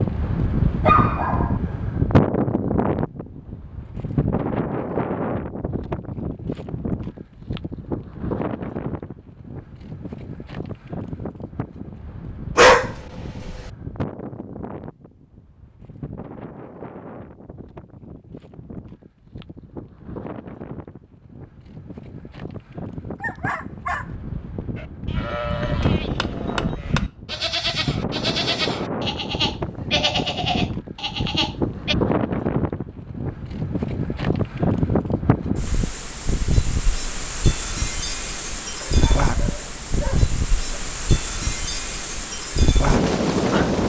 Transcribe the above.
(no speech)